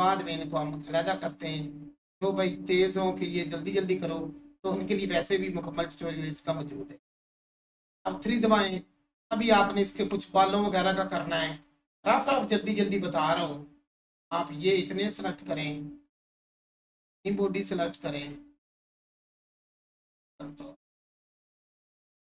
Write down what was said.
बाद में इनको हम अलहदा करते हैं। तो भाई तेज़ हो कि ये जल्दी जल्दी करो, तो उनके लिए वैसे भी मुकम्मल ट्यूटोरियल इसका मौजूद है। अब 3 दबाएं। अभी आपने इसके कुछ बालों वगैरह का करना है, रफ जल्दी जल्दी बता रहा हूँ। आप ये इतने सेलेक्ट करें, बॉडी सेलेक्ट करें,